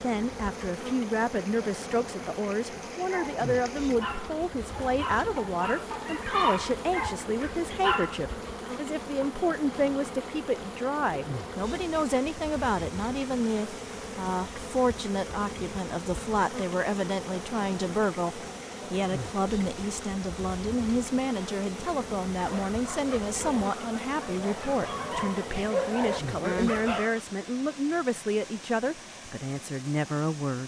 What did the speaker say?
Then, after a few rapid nervous strokes at the oars, one or the other of them would pull his blade out of the water and polish it anxiously with his handkerchief, as if the important thing was to keep it dry. Nobody knows anything about it, not even the fortunate occupant of the flat they were evidently trying to burgle. He had a club in the East End of London, and his manager had telephoned that morning, sending a somewhat unhappy report. Turned a pale greenish color in their embarrassment and looked nervously at each other, but answered never a word.